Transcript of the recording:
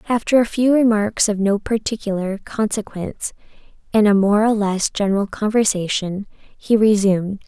After a few remarks of no particular consequence, and a more or less general conversation, he resumed,